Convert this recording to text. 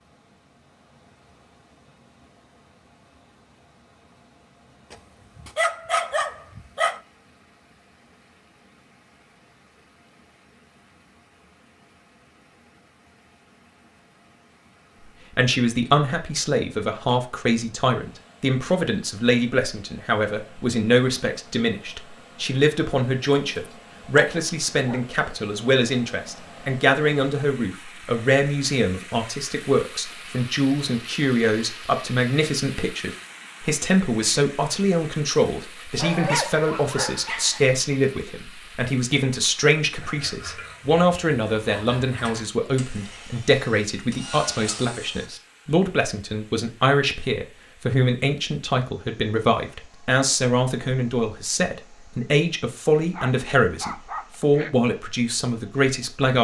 And she was the unhappy slave of a half-crazy tyrant. The improvidence of Lady Blessington, however, was in no respect diminished. She lived upon her jointure, recklessly spending capital as well as interest, and gathering under her roof a rare museum of artistic works, from jewels and curios up to magnificent pictures. His temper was so utterly uncontrolled that even his fellow officers could scarcely live with him, and he was given to strange caprices. One after another their London houses were opened and decorated with the utmost lavishness. Lord Blessington was an Irish peer for whom an ancient title had been revived. As Sir Arthur Conan Doyle has said, an age of folly and of heroism, for while it produced some of the greatest blackguards